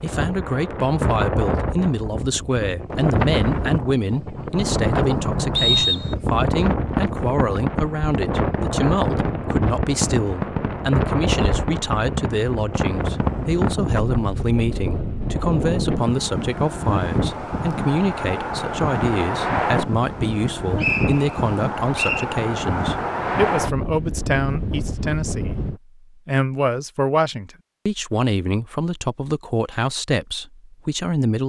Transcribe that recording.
He found a great bonfire built in the middle of the square, and the men and women in a state of intoxication, fighting and quarrelling around it. The tumult could not be stilled, and the commissioners retired to their lodgings. They also held a monthly meeting to converse upon the subject of fires and communicate such ideas as might be useful in their conduct on such occasions. It was from Obedstown, East Tennessee, and was for Washington. Reached one evening from the top of the courthouse steps, which are in the middle